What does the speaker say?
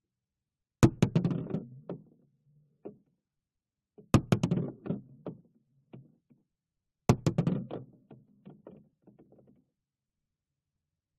(no speech)